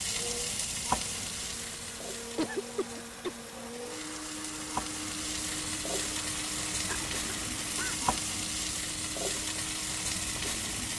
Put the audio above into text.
(no speech)